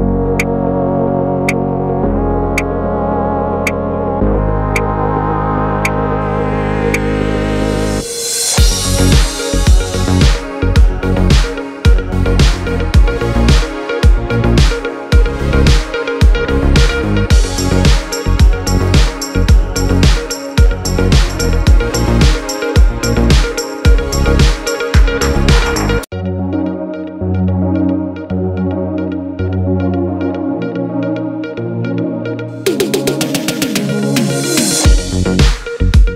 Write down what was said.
(no speech)